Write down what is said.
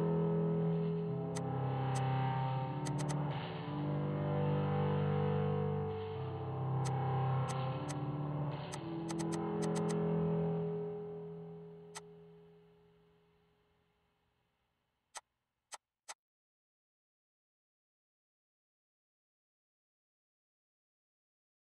(no speech)